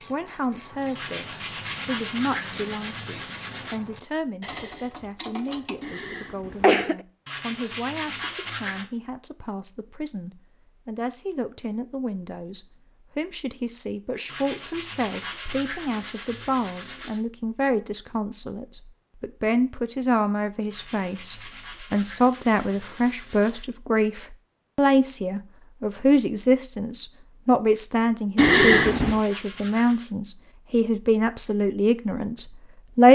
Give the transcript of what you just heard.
When Hans heard this, he was much delighted, and determined to set out immediately for the Golden River. On his way out of the town he had to pass the prison, and as he looked in at the windows, whom should he see but Schwartz himself, peeping out of the bars and looking very disconsolate. But Ben put his arm over his face, and sobbed out with a fresh burst of grief. Glacier, of whose existence, notwithstanding his previous knowledge of the mountains, he had been absolutely ignorant, lay